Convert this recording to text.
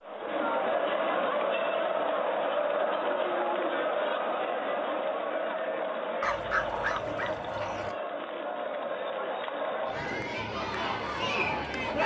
(no speech)